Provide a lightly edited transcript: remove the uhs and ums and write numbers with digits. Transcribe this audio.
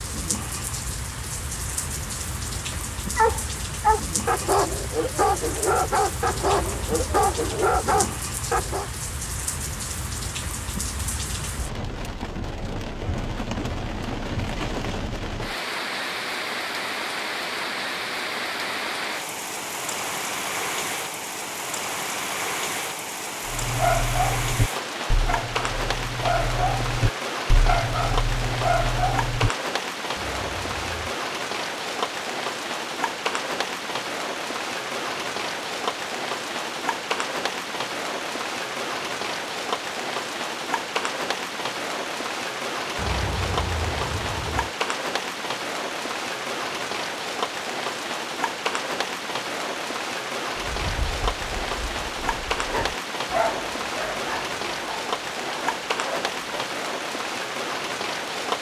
(no speech)